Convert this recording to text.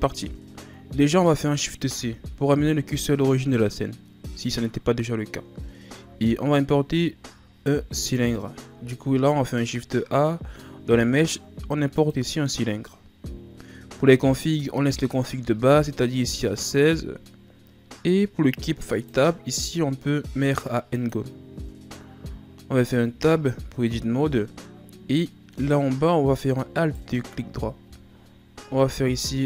Parti. Déjà on va faire un Shift C pour amener le curseur à l'origine de la scène, si ça n'était pas déjà le cas. Et on va importer un cylindre. Du coup là on va faire un Shift A, dans les mèches on importe ici un cylindre. Pour les configs, on laisse les configs de base, c'est-à-dire ici à 16. Et pour le keep file tab, ici on peut mettre à ngo. On va faire un tab pour edit mode. Et là en bas on va faire un alt et clic droit. On va faire ici